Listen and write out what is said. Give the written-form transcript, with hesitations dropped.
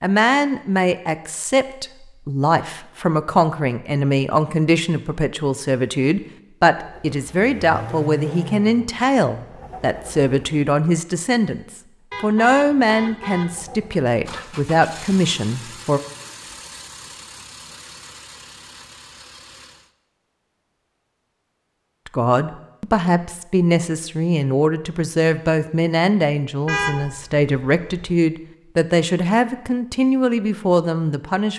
A man may accept life from a conquering enemy on condition of perpetual servitude, but it is very doubtful whether he can entail that servitude on his descendants. For no man can stipulate without commission for God perhaps be necessary in order to preserve both men and angels in a state of rectitude, that they should have continually before them the punishment